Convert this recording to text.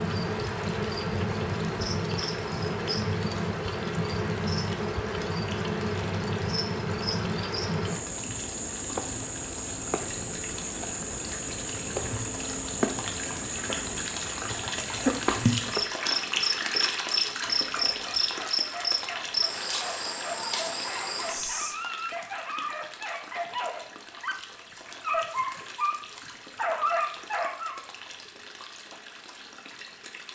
(no speech)